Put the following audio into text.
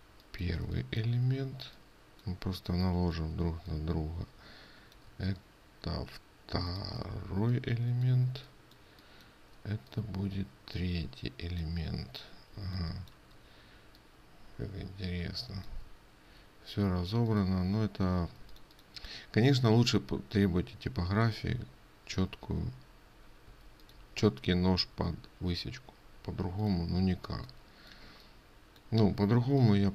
первый элемент. Мы просто наложим друг на друга. Это второй элемент. Это будет третий элемент. Ага. Как интересно. Все разобрано, но это... Конечно, лучше требуйте типографии четкий нож под высечку. По-другому, ну никак. Ну, по-другому я